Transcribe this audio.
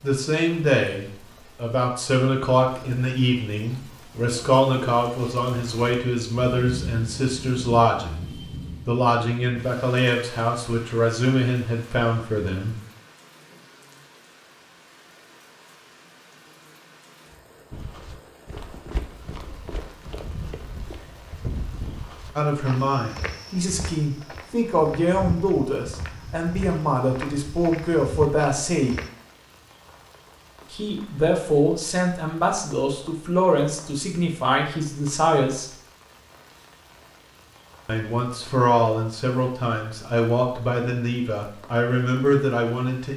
The same day, about 7 o'clock in the evening, Raskolnikov was on his way to his mother's and sister's lodging, the lodging in Bakaleyev's house which Razumihin had found for them. Out of her mind, Mrs. King, think of your own daughters and be a mother to this poor girl for their sake. He therefore sent ambassadors to Florence to signify his desires. And once for all, and several times, I walked by the Neva. I remember that I wanted to